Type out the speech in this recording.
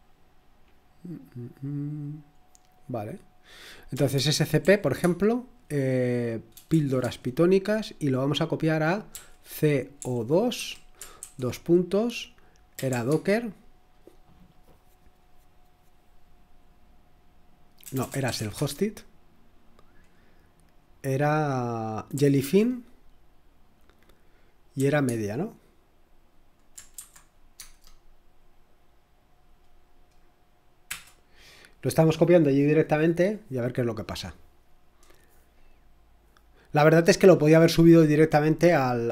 Vale. Entonces SCP, por ejemplo, píldoras pitónicas, y lo vamos a copiar a CO2, era Docker. No, era self-hosted. Era Jellyfin. Y era media, ¿no? Lo estamos copiando allí directamente y a ver qué es lo que pasa. La verdad es que lo podía haber subido directamente al